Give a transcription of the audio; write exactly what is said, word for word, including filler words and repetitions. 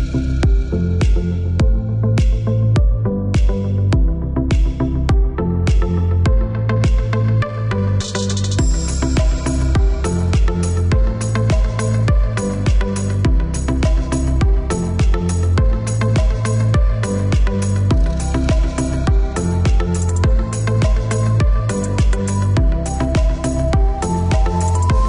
(no speech)